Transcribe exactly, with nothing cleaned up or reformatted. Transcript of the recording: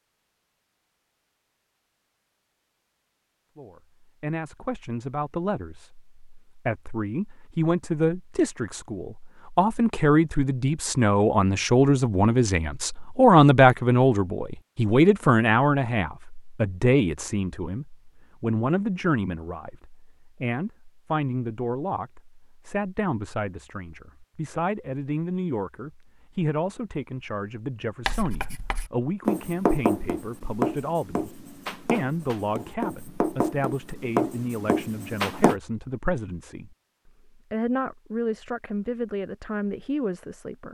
floor and asked questions about the letters. At three, he went to the district school, often carried through the deep snow on the shoulders of one of his aunts or on the back of an older boy. He waited for an hour and a half, a day it seemed to him, when one of the journeymen arrived, and, finding the door locked, sat down beside the stranger. Beside editing the New Yorker, he had also taken charge of the Jeffersonian, a weekly campaign paper published at Albany, and the Log Cabin, established to aid in the election of General Harrison to the presidency. It had not really struck him vividly at the time that he was the sleeper.